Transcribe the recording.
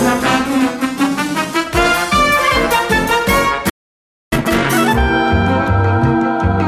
(no speech)